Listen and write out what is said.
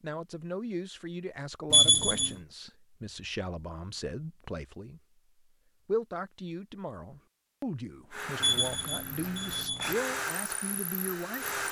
Now, it's of no use for you to ask a lot of questions, Mrs. Schallibaum said playfully. We'll talk to you tomorrow. I told you, Mr. Walcott, do you still ask me to be your wife?